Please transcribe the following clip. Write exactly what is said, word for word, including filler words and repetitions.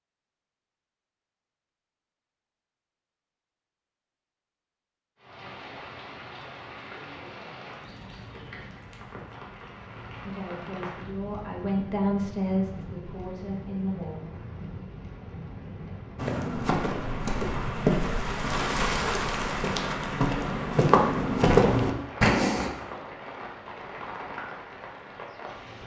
As I closed the door, I went downstairs to the porter in the hall.